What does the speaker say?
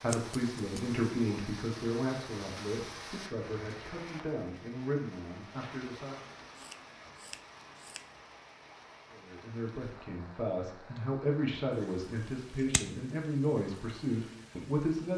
had a policeman intervened because their lamps were not lit, the driver had cut them down and ridden them after the fact. And their breath came fast, and how every shadow was anticipation, and every noise pursuit with its